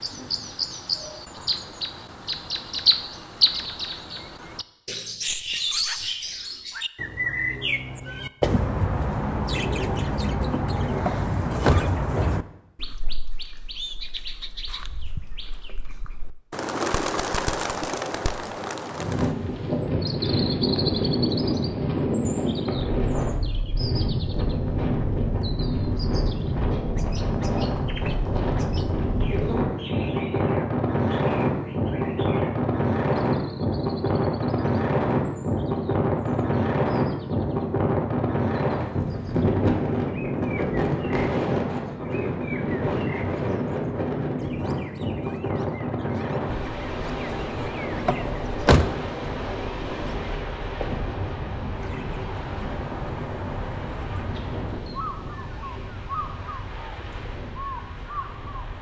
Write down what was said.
(no speech)